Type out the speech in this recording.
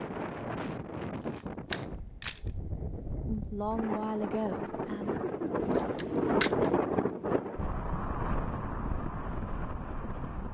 Long while ago, and